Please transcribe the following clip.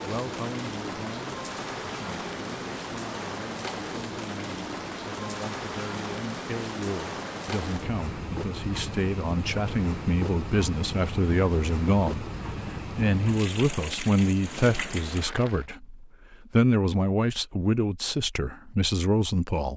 Welcome you again to my playlist now. Ladies and gentlemen, I don't want to tell you MK Wolf. Doesn't count because he stayed on chatting with me about business after the others have gone. And he was with us when the theft was discovered. Then there was my wife's widowed sister, Mrs. Rosenthal.